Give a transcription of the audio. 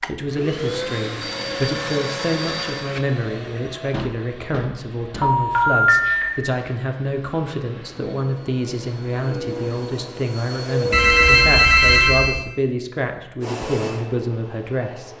It was a little stream, but it fills so much of my memory with its regular recurrence of autumnal floods that I can have no confidence that one of these is in reality the oldest thing I remember. In fact, I was rather severely scratched with a pin in the bosom of her dress.